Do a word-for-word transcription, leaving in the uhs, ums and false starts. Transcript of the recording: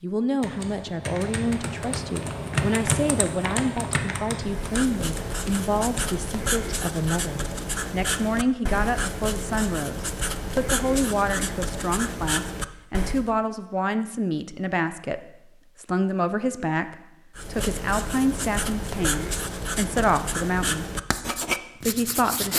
You will know how much I've already learned to trust you when I say that what I'm about to confide to you plainly involves the secret of another. Next morning he got up before the sun rose, put the holy water into a strong flask, and two bottles of wine and some meat in a basket, slung them over his back, took his alpine staff in his hand, and set off for the mountain. But he thought that his